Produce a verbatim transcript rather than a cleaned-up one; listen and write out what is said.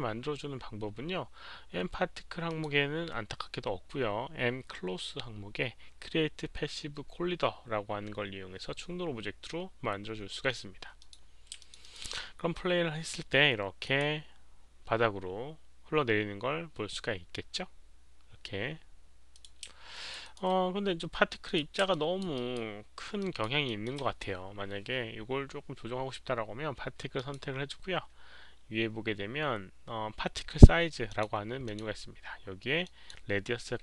만들어주는 방법은요, mParticle 항목에는 안타깝게도 없고요, mClose 항목에 create passive 콜리더라고 하는 걸 이용해서 충돌 오브젝트로 만들어줄 수가 있습니다. 그럼 플레이를 했을 때 이렇게 바닥으로 흘러내리는 걸 볼 수가 있겠죠. 이렇게 어 근데 좀 파티클의 입자가 너무 큰 경향이 있는 것 같아요. 만약에 이걸 조금 조정하고 싶다라고 하면 파티클 선택을 해주고요, 위에 보게 되면 어, 파티클 사이즈라고 하는 메뉴가 있습니다. 여기에 레디어스